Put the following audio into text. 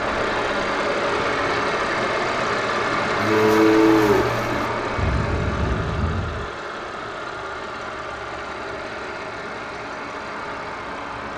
(no speech)